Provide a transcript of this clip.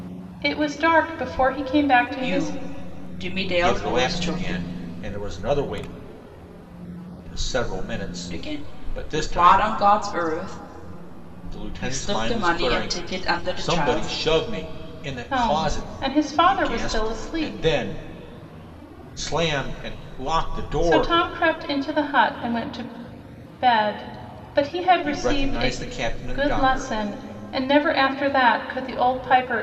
It was dark before he came back to his... Jimmie Dale's voice again, and there was another wait for several minutes. Again. But this time, on God's earth, the lieutenant's mind was clearing. Somebody shoved me in that closet. And his father was still asleep. And then slammed and locked the door. So Tom crept into the hut and went to bed. But he had received a good lesson, and never after that could the old piper